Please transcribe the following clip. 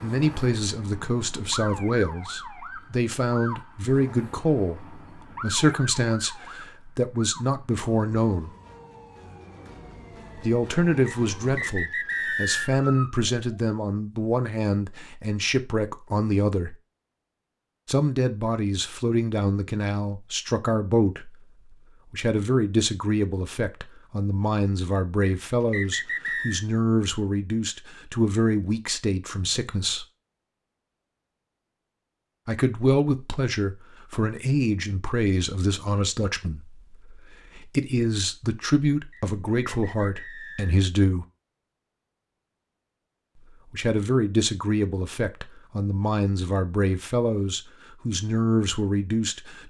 In many places of the coast of South Wales, they found very good coal, a circumstance that was not before known. The alternative was dreadful, as famine presented them on the one hand and shipwreck on the other. Some dead bodies floating down the canal struck our boat, which had a very disagreeable effect on the minds of our brave fellows, whose nerves were reduced to a very weak state from sickness. I could dwell with pleasure for an age in praise of this honest Dutchman. It is the tribute of a grateful heart and his due, which had a very disagreeable effect on the minds of our brave fellows, whose nerves were reduced